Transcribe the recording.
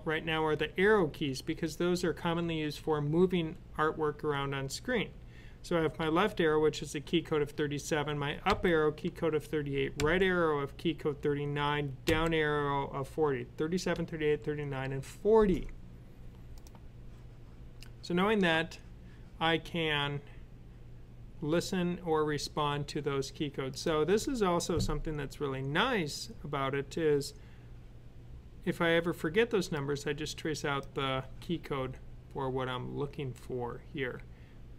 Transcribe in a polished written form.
right now are the arrow keys, because those are commonly used for moving artwork around on screen. So I have my left arrow, which is a key code of 37, my up arrow key code of 38, right arrow of key code 39, down arrow of 40, 37, 38, 39, and 40. So knowing that, I can listen or respond to those key codes. So this is also something that's really nice about it, is if I ever forget those numbers, I just trace out the key code for what I'm looking for here.